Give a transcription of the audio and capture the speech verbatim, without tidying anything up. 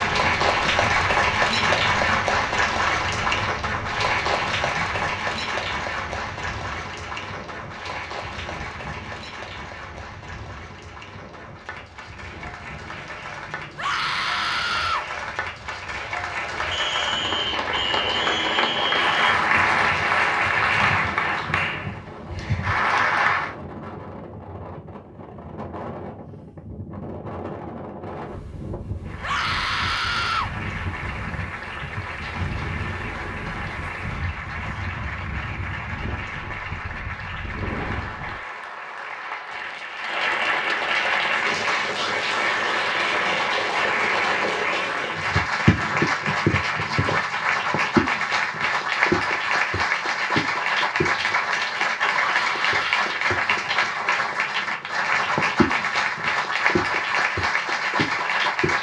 (no speech)